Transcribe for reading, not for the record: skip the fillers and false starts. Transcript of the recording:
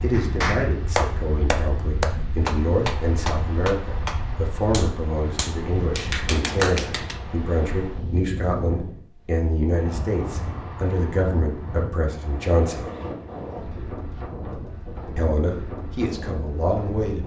It is divided, said Cohen promptly, into North and South America. The former belongs to the English in Canada, New Brunswick, New Scotland, and the United States, under the government of President Johnson. Helena, he has come a long way to